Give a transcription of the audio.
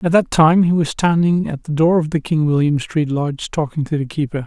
At that time he was standing at the door of the King William Street Lodge talking to the keeper.